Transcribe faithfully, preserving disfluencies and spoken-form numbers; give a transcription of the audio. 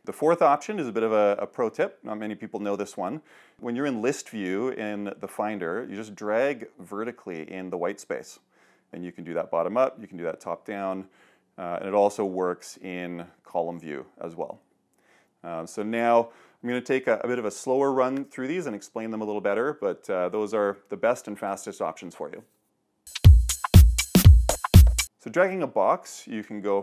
The fourth option is a bit of a, a pro tip. Not many people know this one. When you're in list view in the Finder, you just drag vertically in the white space. And you can do that bottom up, you can do that top down, uh, and it also works in column view as well. Uh, so now I'm going to take a, a bit of a slower run through these and explain them a little better, but uh, those are the best and fastest options for you. So dragging a box, you can go